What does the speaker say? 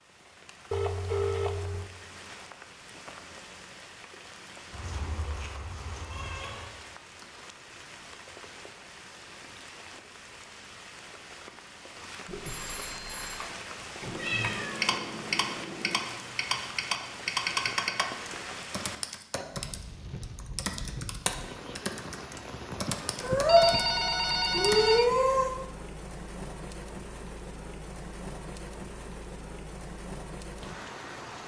(no speech)